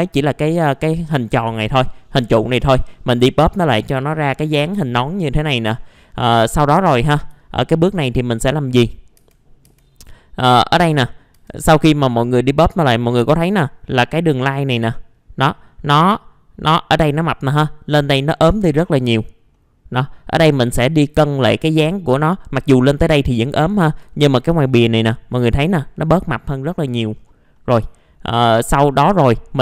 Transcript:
chỉ là cái hình tròn này thôi, hình trụ này thôi. Mình đi bóp nó lại cho nó ra cái dáng hình nón như thế này nè. Sau đó rồi ha, ở cái bước này thì mình sẽ làm gì? Ở đây nè, sau khi mà mọi người đi bóp nó lại, mọi người có thấy nè là cái đường line này nè, nó ở đây nó mập nè ha, lên đây nó ốm đi rất là nhiều. Đó, ở đây mình sẽ đi cân lại cái dáng của nó, mặc dù lên tới đây thì vẫn ốm ha, nhưng mà cái ngoài bìa này nè, mọi người thấy nè, nó bớt mập hơn rất là nhiều. Rồi, sau đó rồi